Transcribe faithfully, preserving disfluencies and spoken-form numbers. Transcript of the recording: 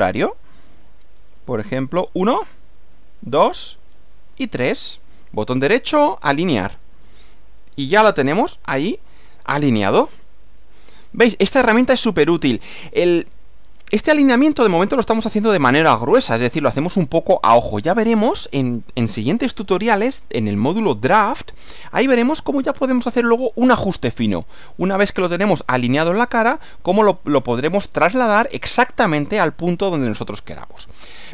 contrario. Por ejemplo, uno, dos y tres. Botón derecho, alinear. Y ya lo tenemos ahí alineado. ¿Veis? Esta herramienta es súper útil. El... Este alineamiento de momento lo estamos haciendo de manera gruesa, es decir, lo hacemos un poco a ojo. Ya veremos en, en siguientes tutoriales, en el módulo Draft, ahí veremos cómo ya podemos hacer luego un ajuste fino. Una vez que lo tenemos alineado en la cara, cómo lo, lo podremos trasladar exactamente al punto donde nosotros queramos.